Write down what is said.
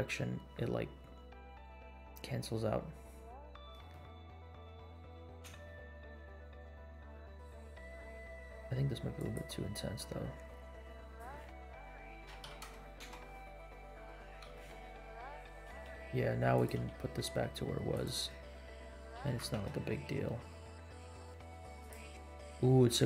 direction, it like cancels out. I think this might be a little bit too intense though. Yeah, now we can put this back to where it was, and it's not like a big deal. Ooh, it's